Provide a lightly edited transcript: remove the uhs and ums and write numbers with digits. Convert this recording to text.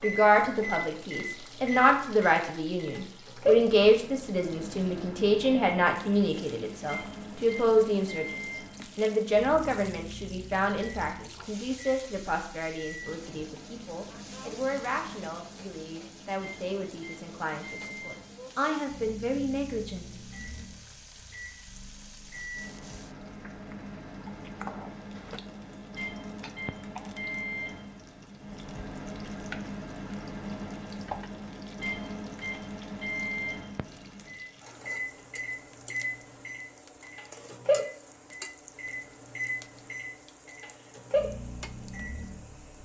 regard to the public peace, if not to the rights of the Union, would engage the citizens to whom the contagion had not communicated itself to oppose the insurgents, and if the general government should be found in practice conducive to the prosperity and felicity of the people, it were irrational to believe that they would be disinclined to its support. I have been very negligent.